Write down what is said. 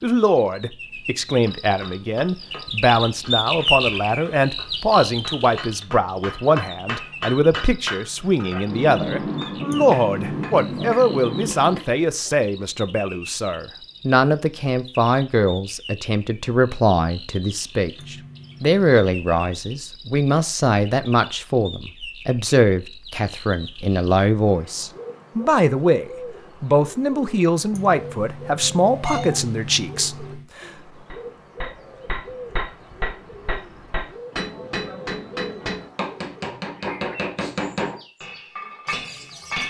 "Lord!" exclaimed Adam again, balanced now upon a ladder and pausing to wipe his brow with one hand and with a picture swinging in the other. "Lord, whatever will Miss Anthea say, Mr. Bellew, sir?" None of the Campfire Girls attempted to reply to this speech. "They're early risers, we must say that much for them," observed Catherine in a low voice. "By the way, both Nimbleheels and Whitefoot have small pockets in their cheeks."